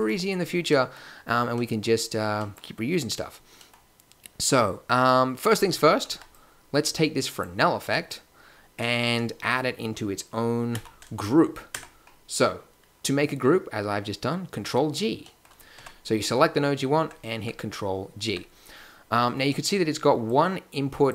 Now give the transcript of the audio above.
easy in the future, and we can just keep reusing stuff. So first things first, let's take this Fresnel effect and add it into its own group. So to make a group, as I've just done, Control-G. So you select the nodes you want and hit Control-G. Now you can see that it's got one input